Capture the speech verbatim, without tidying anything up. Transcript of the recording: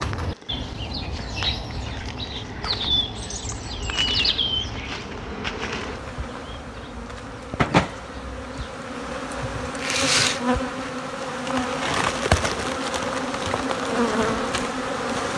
(no speech)